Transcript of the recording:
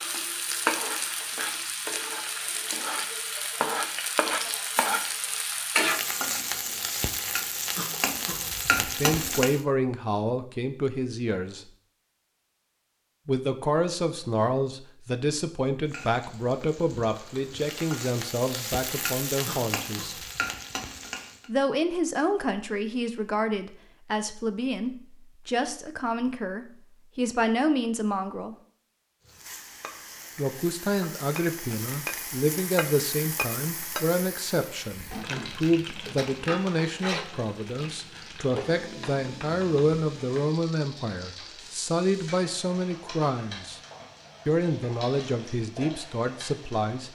Then quavering howl came to his ears. With the chorus of snarls, the disappointed pack brought up abruptly, checking themselves back upon their haunches. Though in his own country he is regarded as plebeian, just a common cur, he is by no means a mongrel. Locusta and Agrippina, living at the same time, were an exception and proved the determination of Providence to effect the entire ruin of the Roman Empire, sullied by so many crimes. Pure in the knowledge of his deep stored supplies,